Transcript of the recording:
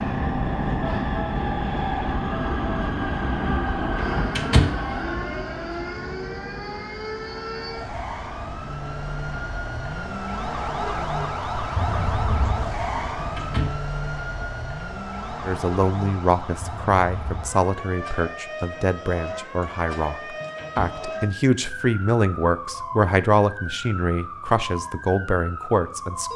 There's a lonely, raucous cry from solitary perch of dead branch or high rock. Act in huge free milling works where hydraulic machinery crushes the gold-bearing quartz and